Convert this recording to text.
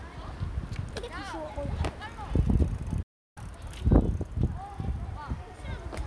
(no speech)